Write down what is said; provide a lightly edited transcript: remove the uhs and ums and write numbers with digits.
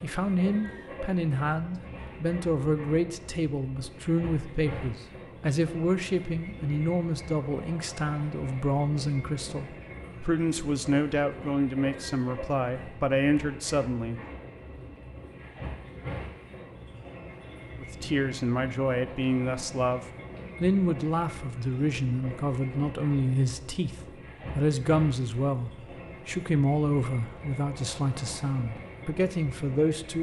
He found him, pen in hand, bent over a great table strewn with papers, as if worshipping an enormous double inkstand of bronze and crystal. Prudence was no doubt going to make some reply, but I entered suddenly, with tears in my joy at being thus loved. Lin would laugh of derision and covered not only his teeth, but his gums as well, shook him all over without the slightest sound, forgetting for those two